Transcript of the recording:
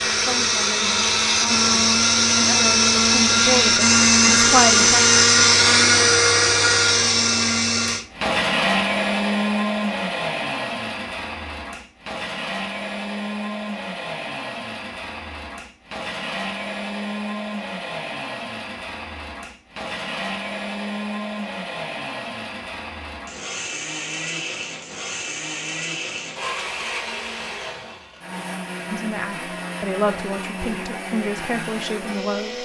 But he loved to watch her paint it, fingers carefully shaping the logo.